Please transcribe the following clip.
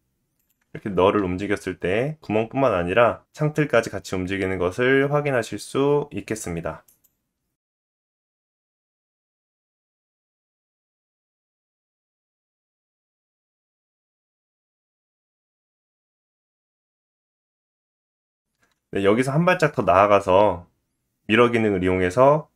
이렇게 너를 움직였을 때 구멍뿐만 아니라 창틀까지 같이 움직이는 것을 확인하실 수 있겠습니다. 네, 여기서 한 발짝 더 나아가서 미러 기능을 이용해서